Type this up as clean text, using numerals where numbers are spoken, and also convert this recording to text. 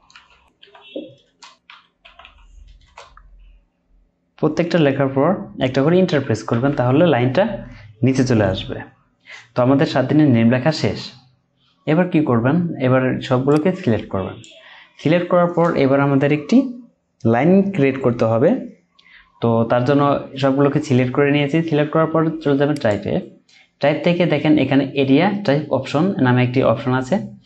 প্রত্যেকটা লেখার পর একটা করে এন্টার প্রেস করবেন, তাহলে লাইনটা নিচে চলে আসবে। তো আমাদের 7 দিনের নেম লেখা শেষ। এবার কি করবেন, এবার সবগুলোকে সিলেক্ট করবেন। সিলেক্ট করার পর এবার আমাদের একটি লাইন ক্রিয়েট করতে হবে। তো তার জন্য সবগুলোকে সিলেক্ট করে নিয়েছি। সিলেক্ট করার পর চলে যাবেন টাইপে। টাইপ থেকে দেখেন এখানে এরিয়া টাইপ অপশন নামে একটি অপশন আছে।